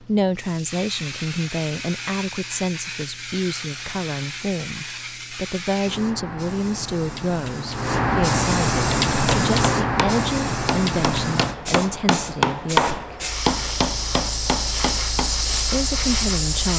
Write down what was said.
No translation can convey an adequate sense of this beauty of colour and form, but the versions of William Stuart Rose, be it cited, suggest the energy, invention, and intensity of the epic. Is a compelling charm